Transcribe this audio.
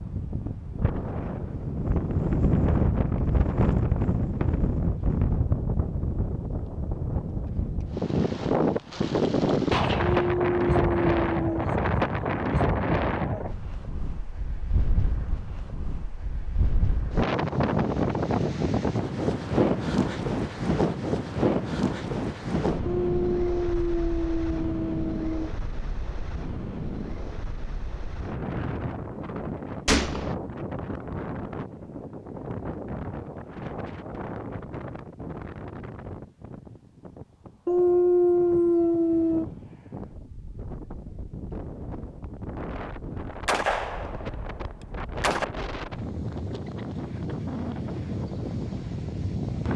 (no speech)